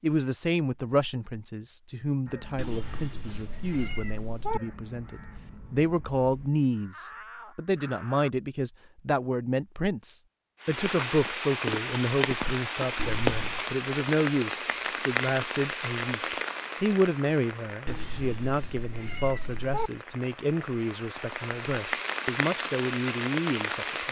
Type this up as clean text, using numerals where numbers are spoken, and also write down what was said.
It was the same with the Russian princes, to whom the title of prince was refused when they wanted to be presented. They were called knees, but they did not mind it because that word meant prince. I took a book sulkily in the hope of being stopped by men, but it was of no use. It lasted a week. He would have married her if she had not given him false addresses to make inquiries respecting her birth. It was much so in meeting me in such a place.